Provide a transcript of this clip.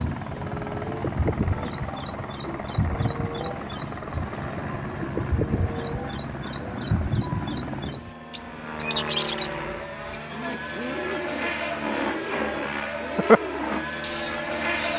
(no speech)